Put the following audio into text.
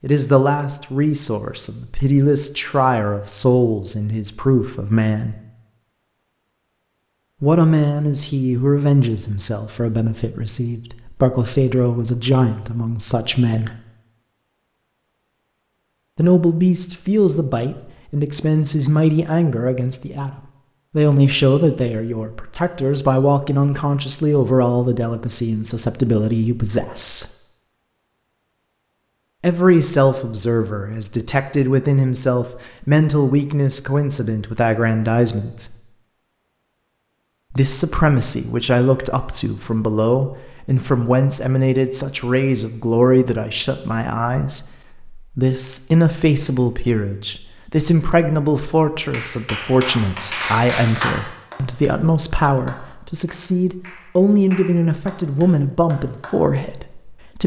It is the last resource of the pitiless trier of souls in his proof of man. What a man is he who revenges himself for a benefit received! Barkilphedro was a giant among such men. The noble beast feels the bite and expends his mighty anger against the atom. They only show that they are your protectors by walking unconsciously over all the delicacy and susceptibility you possess. Every self-observer has detected within himself mental weakness coincident with aggrandizement. This supremacy which I looked up to from below, and from whence emanated such rays of glory that I shut my eyes, this ineffaceable peerage, this impregnable fortress of the fortunate, I enter, and the utmost power, to succeed only in giving an affected woman a bump in the forehead, to